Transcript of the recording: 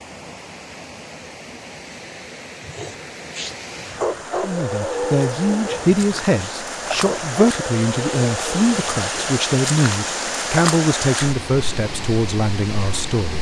Their huge, hideous heads shot vertically into the air through the cracks which they had made. Campbell was taking the first steps towards landing our story.